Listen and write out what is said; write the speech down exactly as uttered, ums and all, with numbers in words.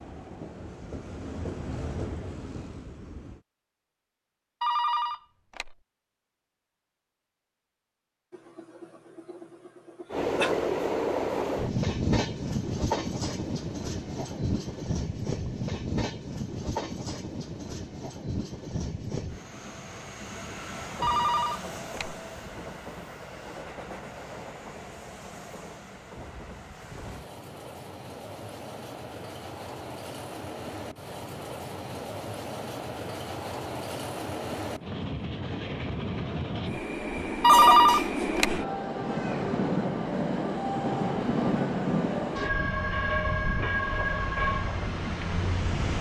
(no speech)